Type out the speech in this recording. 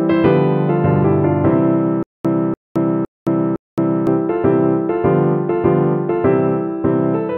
(no speech)